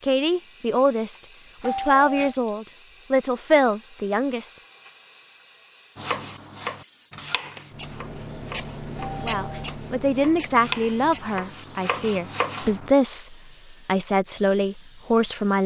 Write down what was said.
Katie, the oldest, was 12 years old. Little Phil, the youngest, well, but they didn't exactly love her, I fear. "Is this," I said slowly, hoarse from my